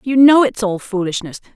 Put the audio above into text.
You know it's all foolishness.